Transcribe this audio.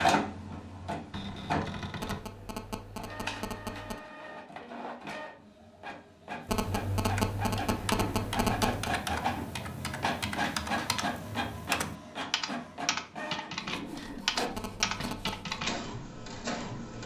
(no speech)